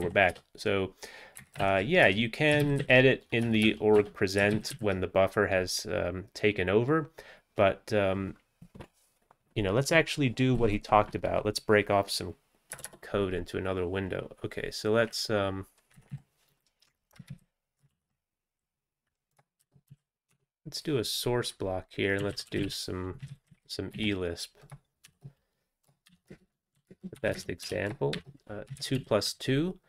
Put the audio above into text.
we're back. So yeah, you can edit in the org present when the buffer has taken over, but you know, let's actually do what he talked about. Let's break off some code into another window. Okay, so let's do a source block here, and let's do some eLisp. The best example, 2 + 2.